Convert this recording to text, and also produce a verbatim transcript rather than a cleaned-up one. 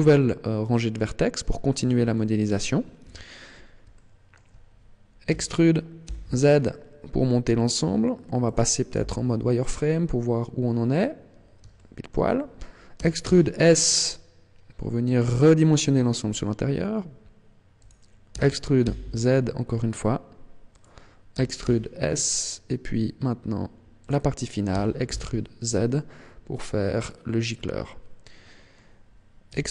nouvelle euh, rangée de vertex pour continuer la modélisation. Extrude Z pour monter l'ensemble. On va passer peut-être en mode wireframe pour voir où on en est. Pile poil. Extrude S pour venir redimensionner l'ensemble sur l'intérieur. Extrude Z encore une fois. Extrude S. Et puis maintenant la partie finale. Extrude Z pour faire le gicleur.